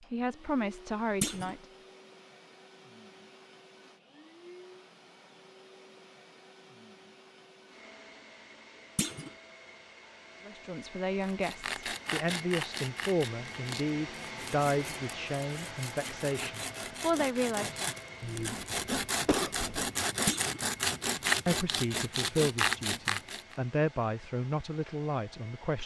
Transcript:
He has promised to hurry tonight. Restaurants for their young guests. The envious informer, indeed, died with shame and vexation. Before they realised that. I proceed to fulfil this duty, and thereby throw not a little light on the question